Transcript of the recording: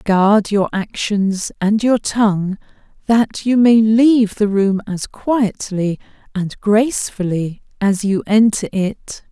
Guard your actions and your tongue, that you may leave the room as quietly and gracefully as you enter it.